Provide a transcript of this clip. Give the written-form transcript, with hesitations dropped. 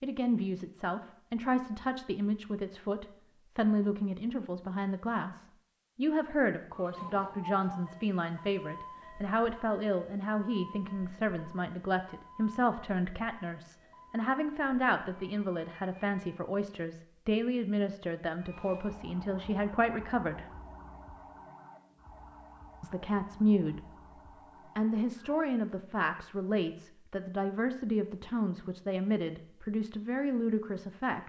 It again views itself, and tries to touch the image with its foot, suddenly looking at intervals behind the glass. You have heard, of course, of Dr. Johnson's feline favourite, and how it fell ill, and how he, thinking servants might neglect it, himself turned cat nurse, and having found out that the invalid had a fancy for oysters, daily administered them to poor pussy until she had quite recovered. The cats mewed, and the historian of the facts relates that the diversity of the tones which they emitted produced a very ludicrous effect.